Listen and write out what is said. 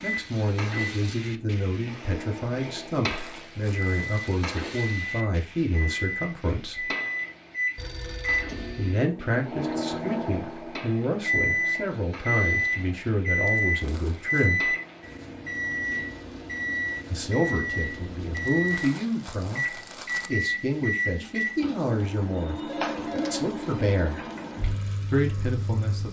Next morning we visited the noted petrified stump, measuring upwards of 45 feet in circumference. We then practiced squeaking and rustling several times to be sure that all was in good trim. A silver tip would be a boon to you, Prof. Its skin would fetch $50 or more. Let's look for bear. Great pitifulness of